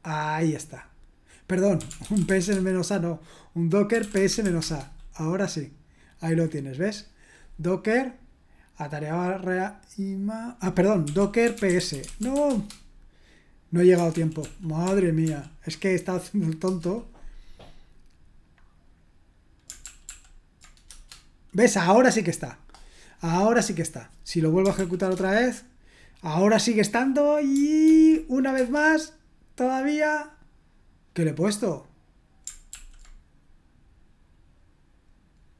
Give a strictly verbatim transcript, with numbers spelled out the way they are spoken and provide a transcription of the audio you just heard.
Ahí está. Perdón, un P S menos A no, un Docker P S menos A. Ahora sí, ahí lo tienes, ¿ves? Docker, atarea barra ima... Ah, perdón, Docker P S. No, no he llegado a tiempo. Madre mía, es que he estado haciendo el tonto. ¿Ves? Ahora sí que está. Ahora sí que está. Si lo vuelvo a ejecutar otra vez, ahora sigue estando y una vez más, todavía... ¿Qué le he puesto?